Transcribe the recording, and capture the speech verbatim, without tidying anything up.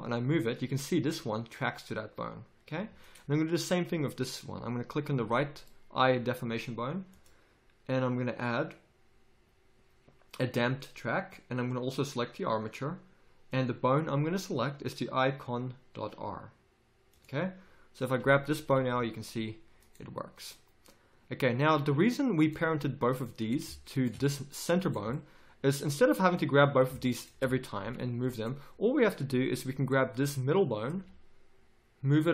and I move it, you can see this one tracks to that bone. Okay, and I'm going to do the same thing with this one. I'm going to click on the right eye deformation bone, and I'm going to add a damped track, and I'm going to also select the armature, and the bone I'm going to select is the icon.r. Okay, so if I grab this bone now, you can see it works. Okay, now the reason we parented both of these to this center bone is instead of having to grab both of these every time and move them, all we have to do is we can grab this middle bone, move it